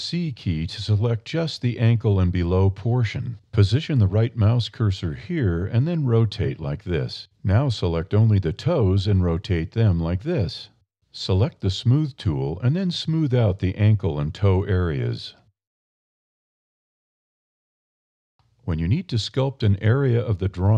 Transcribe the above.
C key to select just the ankle and below portion. Position the right mouse cursor here and then rotate like this. Now select only the toes and rotate them like this. Select the Smooth tool and then smooth out the ankle and toe areas. When you need to sculpt an area of the drawing,